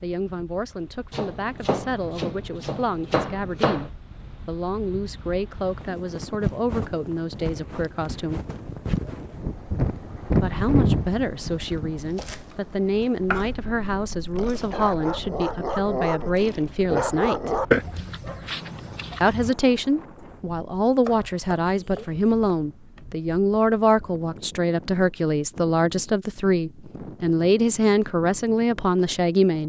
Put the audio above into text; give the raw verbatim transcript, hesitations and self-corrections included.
The young Von Borselen took from the back of the settle over which it was flung his gabardine, the long, loose grey cloak that was a sort of overcoat in those days of queer costume. But how much better, so she reasoned, that the name and might of her house as rulers of Holland should be upheld by a brave and fearless knight. Without hesitation, while all the watchers had eyes but for him alone, the young Lord of Arkell walked straight up to Hercules, the largest of the three, and laid his hand caressingly upon the shaggy mane.